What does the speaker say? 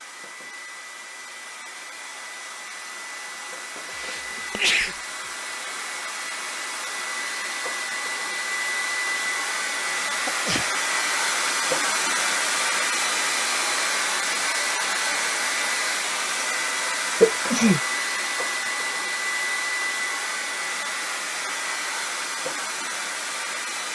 (no speech)